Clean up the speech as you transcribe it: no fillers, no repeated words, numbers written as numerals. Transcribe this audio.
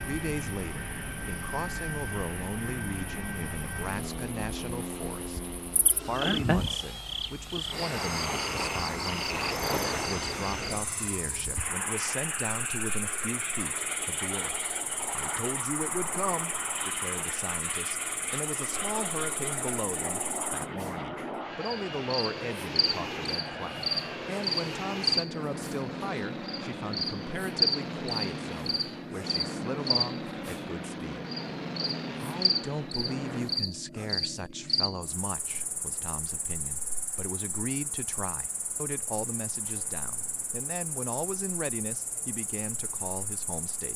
3 days later, in crossing over a lonely region near the Nebraska National Forest, Farley Munson, which was one of the men the spy went with, was dropped off the airship when it was sent down to within a few feet of the Earth. "I told you it would come," declared the scientist, and there was a small hurricane below them that morning, but only the lower edge of it caught the red flag. And when Tom sent her up still higher, she found a comparatively quiet zone, where she slid along at good speed. "I don't believe you can scare such fellows much," was Tom's opinion, but it was agreed to try. He noted all the messages down, and then, when all was in readiness, he began to call his home station.